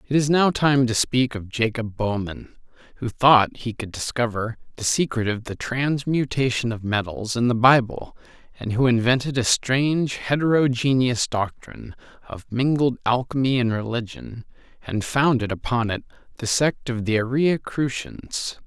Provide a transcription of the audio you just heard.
It is now time to speak of Jacob Bowman, who thought he could discover the secret of the transmutation of metals in the Bible, and who invented a strange heterogeneous doctrine of mingled alchemy and religion, and founded upon it the sect of the Ariacrutians.